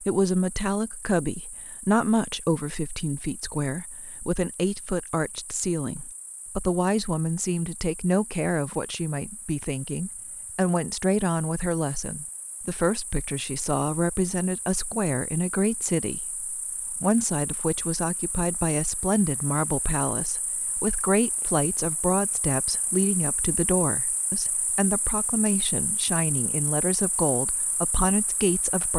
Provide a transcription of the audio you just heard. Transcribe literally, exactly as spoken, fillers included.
It was a metallic cubby, not much over fifteen feet square, with an eight-foot arched ceiling. But the wise woman seemed to take no care of what she might be thinking, and went straight on with her lesson. The first picture she saw represented a square in a great city, one side of which was occupied by a splendid marble palace, with great flights of broad steps leading up to the door, and the proclamation shining in letters of gold upon its gates of